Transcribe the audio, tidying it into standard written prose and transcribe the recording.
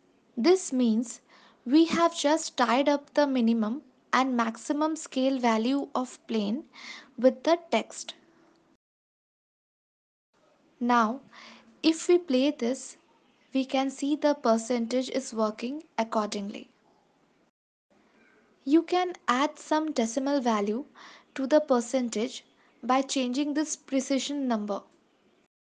This means we have just tied up the minimum and maximum scale value of plane with the text. Now, if we play this, we can see the percentage is working accordingly. You can add some decimal value to the percentage by changing this precision number.